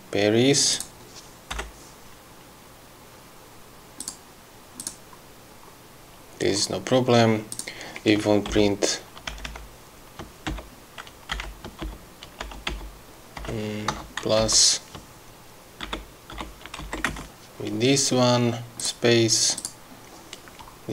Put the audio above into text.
Paris, this is no problem. If we want print plus with this one space,